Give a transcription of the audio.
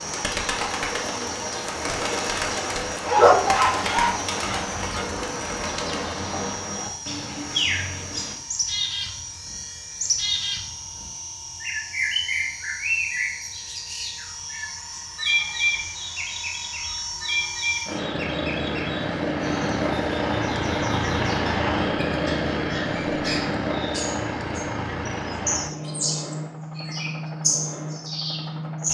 (no speech)